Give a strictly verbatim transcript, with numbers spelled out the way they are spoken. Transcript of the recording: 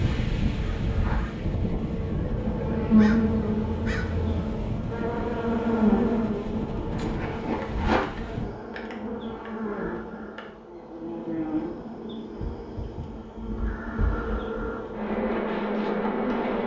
(no speech)